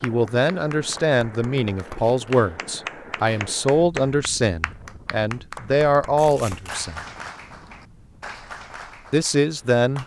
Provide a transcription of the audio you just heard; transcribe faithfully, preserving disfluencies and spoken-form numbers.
He will then understand the meaning of Paul's words, I am sold under sin, and they are all under sin. This is, then,